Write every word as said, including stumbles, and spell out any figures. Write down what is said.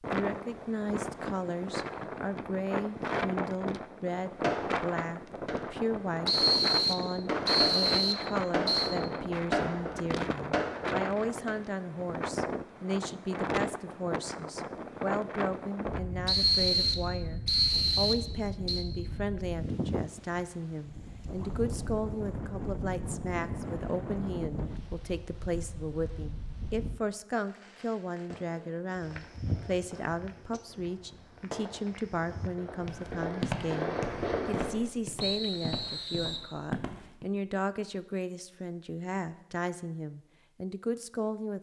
The recognized colors are gray, brindle, red, black, pure white, fawn, or any color that appears in a deer hunt. I always hunt on a horse, and they should be the best of horses, well broken and not afraid of wire. Always pet him and be friendly after chastising him, and a good scolding with a couple of light smacks with open hand will take the place of a whipping. If for a skunk, kill one and drag it around. Place it out of pup's reach and teach him to bark when he comes upon his game. It is easy sailing after you are caught, and your dog is your greatest friend you have, dicing him, and a good scolding with